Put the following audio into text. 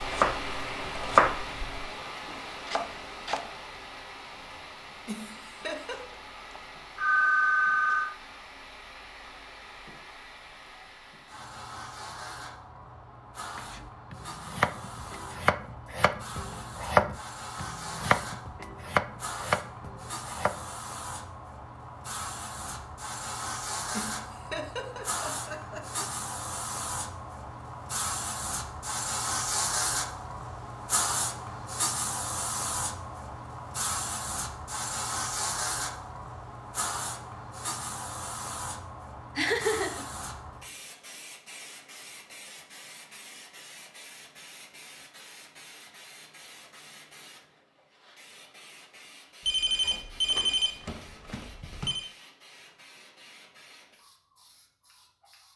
(no speech)